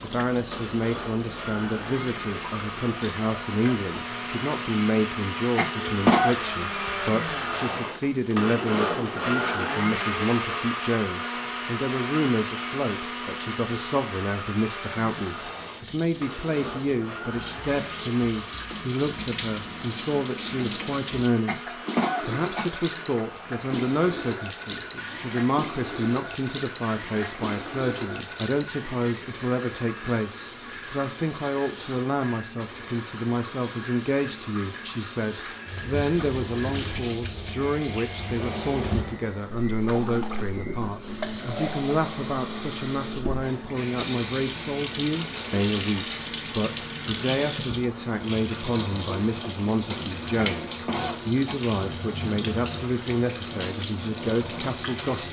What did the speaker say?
The Baroness was made to understand that visitors at a country house in England could not be made to endure such an infliction, but she succeeded in levying a contribution from Mrs. Montacute Jones, and there were rumours afloat that she got a sovereign out of Mr. Houghton. It may be play to you, but it's death to me, who looked at her and saw that she was quite in earnest. Perhaps it was thought that under no circumstances should the Marquis be knocked into the fireplace by a clergyman. I don't suppose it will ever take place, but I think I ought to allow myself to consider myself as engaged to you, she said. Then there was a long pause, during which they were sauntering together under an old oak tree in the park. And you can laugh about such a matter when I am pouring out my very soul to you? Saying a week, but the day after the attack made upon him by Mrs. Montacute Jones, news arrived which made it absolutely necessary that he should go to Castle Gosport